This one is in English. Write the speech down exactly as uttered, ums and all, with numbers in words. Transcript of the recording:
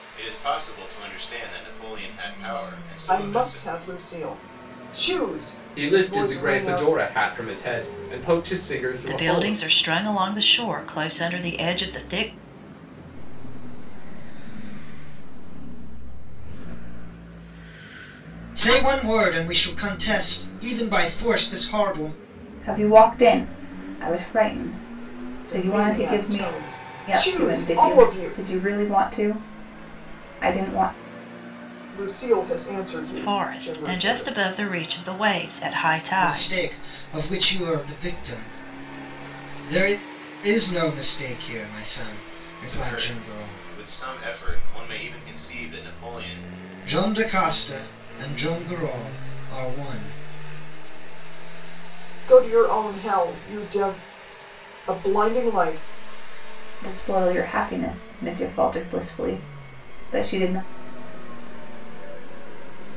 It is possible to understand that Napoleon had power, and so I must have Lucille. Choose! He lifted the grey fedora hat from his head and poked his finger through a hole. The buildings are strung along the shore, close under the edge of the thick... Say one word and we shall contest, even by force, this horrible... Have you walked in? I was frightened. So you wanted to give me... Yes, Choose, did all you? of you. Did you really want to? I didn't want... Lucille has answered you. Forest, and just above the reach of the waves at high tide. Mistake, of which you are the victim. There is no mistake here, my son, replied Trimble. With some effort, one may even conceive that Napoleon... Joan d'Acosta and Joan Garral are one. Go to your own hell, you dev... A blinding light. To spoil your happiness, Mitya faltered blissfully. But she did not...